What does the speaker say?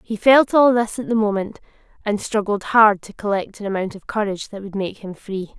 He felt all this at the moment, and struggled hard to collect an amount of courage that would make him free.